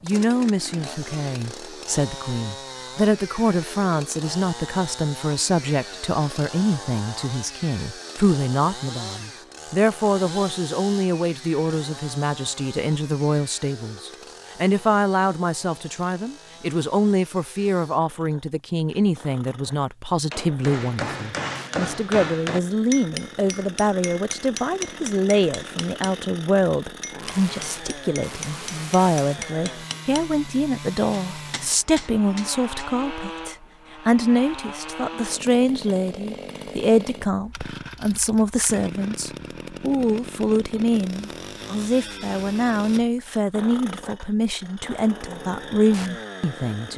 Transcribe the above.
"You know, Monsieur Fouquet," said the queen, "that at the court of France it is not the custom for a subject to offer anything to his king." "Truly not, madame. Therefore the horses only await the orders of his majesty to enter the royal stables, and if I allowed myself to try them, it was only for fear of offering to the king anything that was not positively wonderful." Mr. Gregory was leaning over the barrier which divided his lair from the outer world, and gesticulating violently. Pierre went in at the door, stepping on the soft carpet, and noticed that the strange lady, the aide-de-camp, and some of the servants all followed him in, as if there were now no further need for permission to enter that room. "Anything